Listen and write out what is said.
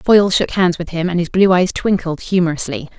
Foyle shook hands with him and his blue eyes twinkled humorously.